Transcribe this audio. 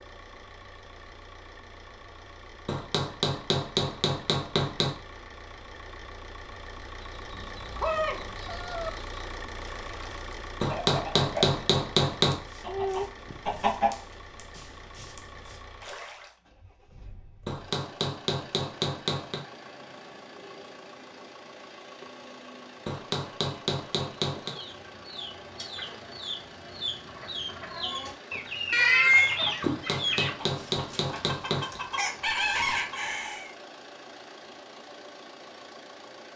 (no speech)